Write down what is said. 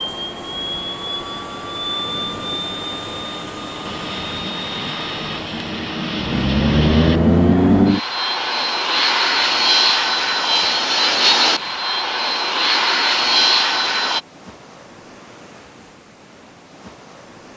(no speech)